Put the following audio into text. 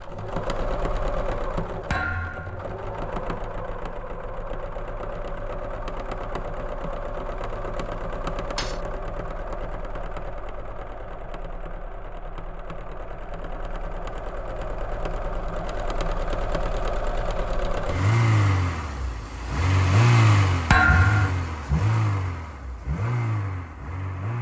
(no speech)